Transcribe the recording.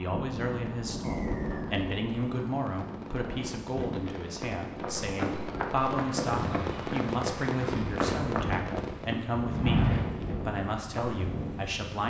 always early at his stall, and bidding him good morrow, put a piece of gold into his hand, saying, "Baba Mustapha, you must bring with you your sewing tackle, and come with me; but I must tell you I shall blind